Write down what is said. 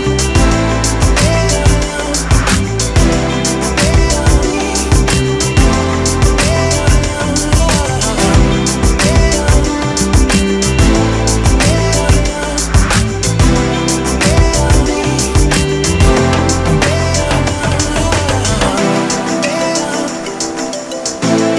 (no speech)